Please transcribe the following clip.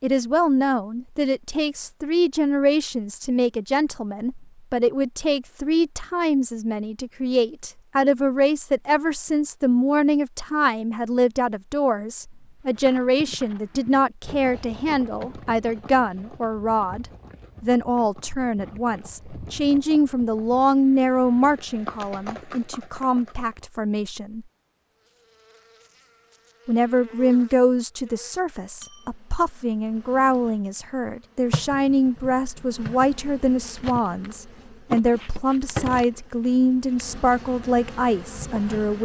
It is well known that it takes 3 generations to make a gentleman, but it would take 3 times as many to create, out of a race that ever since the morning of time had lived out of doors, a generation that did not care to handle either gun or rod. Then all turn at once, changing from the long narrow marching column into compact formation. Whenever Grim goes to the surface, a puffing and growling is heard. Their shining breast was whiter than a swan's, and their plump sides gleamed and sparkled like ice under a